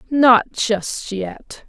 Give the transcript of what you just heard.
Not just yet.